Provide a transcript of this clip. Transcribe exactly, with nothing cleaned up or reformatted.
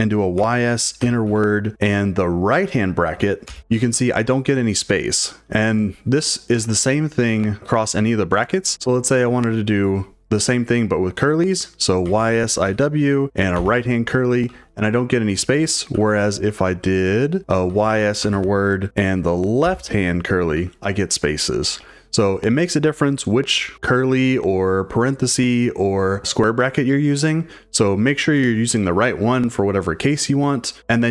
into a Y S inner word, and the right hand bracket, you can see I don't get any space. And this is the same thing across any of the brackets. So let's say I wanted to do the same thing but with curlies, so Y S I W and a right hand curly, and I don't get any space. Whereas if I did a Y S inner word and the left hand curly, I get spaces. So it makes a difference which curly or parenthesis or square bracket you're using. So make sure you're using the right one for whatever case you want, and then